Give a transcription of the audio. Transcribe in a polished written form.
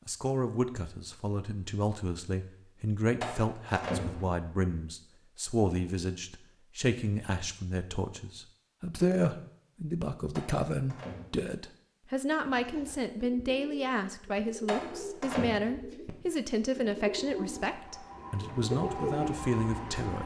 A score of woodcutters followed him tumultuously, in great felt hats with wide brims, swarthy-visaged, shaking ash from their torches. "Up there, in the back of the cavern, dead." Has not my consent been daily asked by his looks, his manner, his attentive and affectionate respect? And it was not without a feeling of terror